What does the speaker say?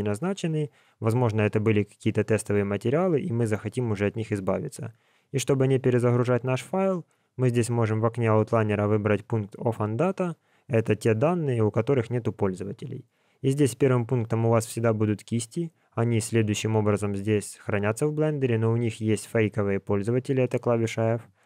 назначены. Возможно, это были какие-то тестовые материалы, и мы захотим уже от них избавиться. И чтобы не перезагружать наш файл, мы здесь можем в окне Outliner выбрать пункт Off on Data. Это те данные, у которых нету пользователей. И здесь первым пунктом у вас всегда будут кисти. Они следующим образом здесь хранятся в блендере, но у них есть фейковые пользователи, это клавиша F.